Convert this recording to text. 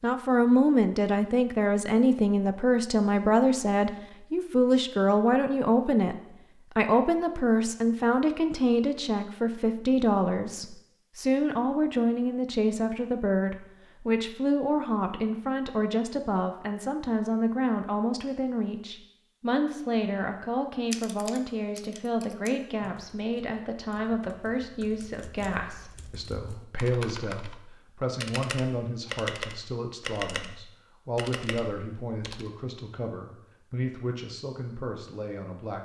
Not for a moment did I think there was anything in the purse till my brother said, "You foolish girl, why don't you open it?" I opened the purse and found it contained a check for $50. Soon all were joining in the chase after the bird, which flew or hopped in front or just above, and sometimes on the ground almost within reach. Months later, a call came for volunteers to fill the great gaps made at the time of the first use of gas. Still, pale as death, pressing one hand on his heart to still its throbbings, while with the other he pointed to a crystal cover, beneath which a silken purse lay on a black